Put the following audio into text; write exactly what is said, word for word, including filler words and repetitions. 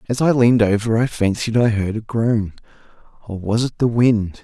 As I leaned over, I fancied I heard a groan. Or was it the wind?